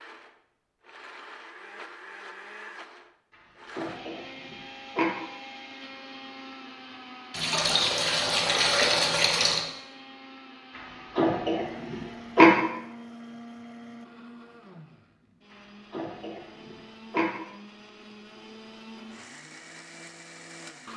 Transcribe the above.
(no speech)